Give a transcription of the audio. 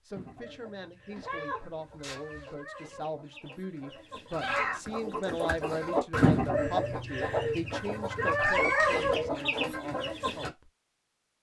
Some fishermen hastily put off in their old boats to salvage the booty, but seeing the men alive and ready to defend their property, they changed their course and hope.